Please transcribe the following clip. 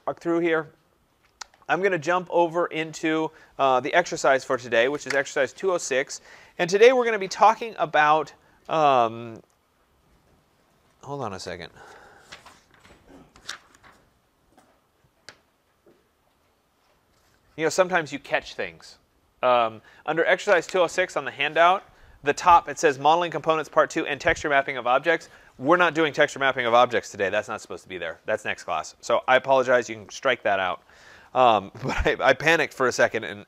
through here. I'm going to jump over into the exercise for today, which is exercise 206. And today we're going to be talking about, hold on a second. You know, sometimes you catch things. Under exercise 206 on the handout, the top, it says modeling components part 2 and texture mapping of objects. We're not doing texture mapping of objects today. That's not supposed to be there. That's next class. So I apologize. You can strike that out. But I panicked for a second